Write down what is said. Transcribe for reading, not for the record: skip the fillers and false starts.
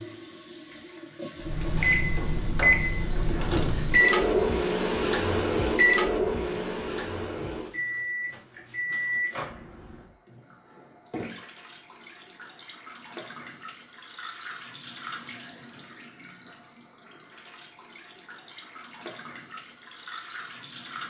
(no speech)